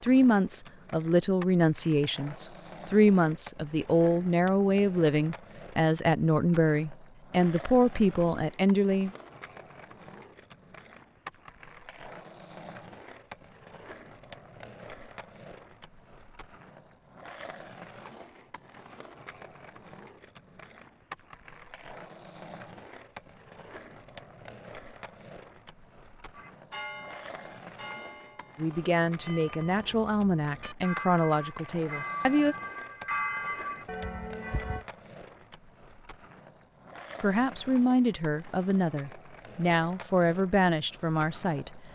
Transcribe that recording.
3 months of little renunciations, 3 months of the old narrow way of living as at Norton Bury, and the poor people at Enderley we began to make a natural almanac and chronological table. Perhaps reminded her of another, now forever banished from our sight,